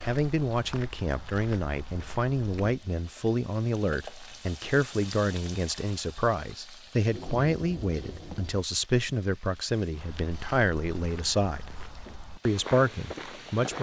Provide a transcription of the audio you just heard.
Having been watching the camp during the night and finding the white men fully on the alert and carefully guarding against any surprise, they had quietly waited until suspicion of their proximity had been entirely laid aside. Furious barking, much more